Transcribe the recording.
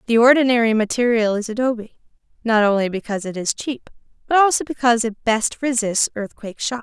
The ordinary material is adobe, not only because it is cheap, but also because it best resists earthquake shock.